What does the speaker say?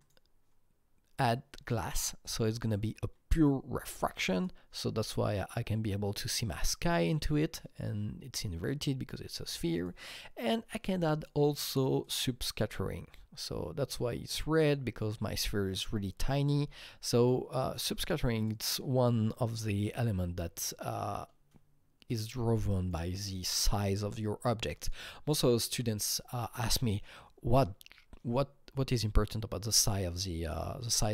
add glass, so it's going to be a pure refraction, so that's why I can be able to see my sky into it, and it's inverted because it's a sphere. And I can add also subscattering, so that's why it's red, because my sphere is really tiny. So subscattering, it's one of the elements that is driven by the size of your object. Most of the students ask me what is important about the size of the